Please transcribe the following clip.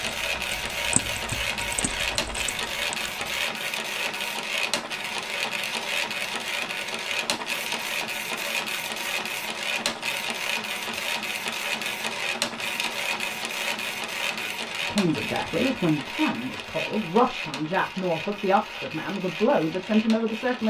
Exactly, when Tam was called, rushed on Jack Norfolk, the Oxford man, with a blow that sent him over the circle